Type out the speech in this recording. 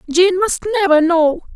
Jean must never know.